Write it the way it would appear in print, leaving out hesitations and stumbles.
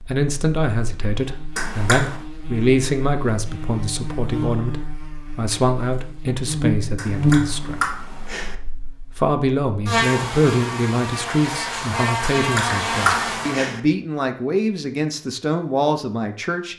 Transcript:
An instant I hesitated, and then, releasing my grasp upon the supporting ornament, I swung out into space at the end of the strap. Far below me lay the brilliantly lighted streets and hung pavements and flowers. We had beaten like waves against the stone walls of my church